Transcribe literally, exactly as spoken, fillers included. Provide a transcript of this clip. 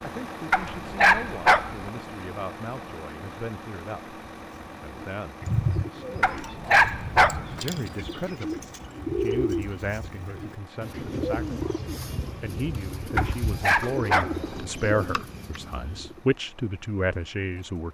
I think people should see no one till the mystery about Mountjoy has been cleared up. And then, stories. Very discreditable. She knew that he was asking her to consent to the sacrifice, and he knew that she was imploring him to spare her, besides which, to the two attachés who were